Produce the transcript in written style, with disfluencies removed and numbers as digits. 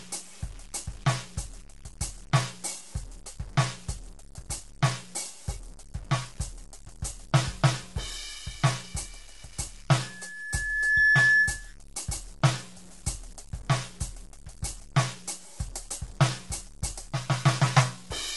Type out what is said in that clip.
(no speech)